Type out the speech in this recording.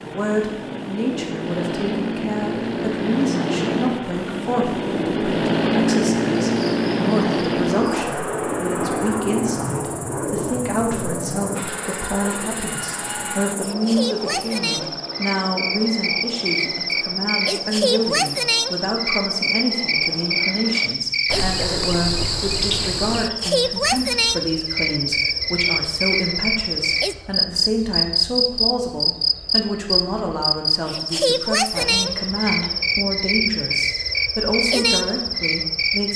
word nature would have taken care that reason should not break forth to exercise, nor have the presumption, with its weak insight, to think out for itself the plan of happiness, or of the means of attaining. Now reason issues commands unwillingly, without promising anything to the inclinations, and as it were, with disregard and contempt for these claims, which are so impetuous, and at the same time so plausible, and which will not allow themselves to be suppressed by any command more dangerous, but also directly makes